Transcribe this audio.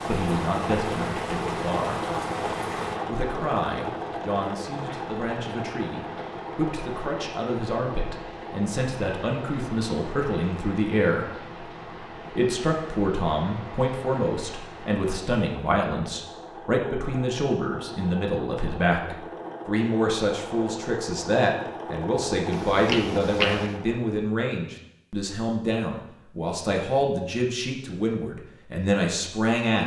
but he was not destined to go far. With a cry, John seized the branch of a tree, whipped the crutch out of his armpit, and sent that uncouth missile hurtling through the air. It struck poor Tom, point foremost, and with stunning violence, right between the shoulders in the middle of his back. 3 more such fool's tricks as that, and we'll say goodbye to you without ever having been within range. His helm down, whilst I hauled the jib sheet to windward, and then I sprang aft.